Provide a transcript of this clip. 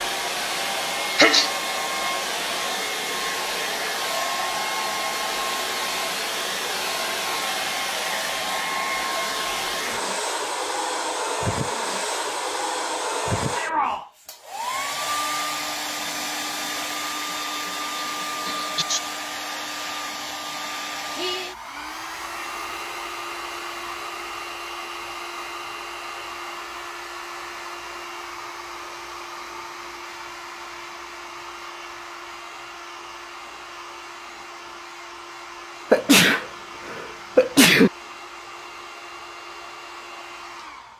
(no speech)